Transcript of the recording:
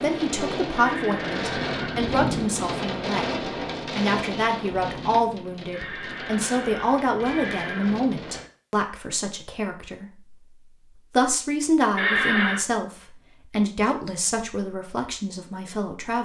Then he took the pot of ointment and rubbed himself in the leg, and after that he rubbed all the wounded, and so they all got well again in a moment. Black for such a character. Thus reasoned I within myself, and doubtless such were the reflections of my fellow travelers.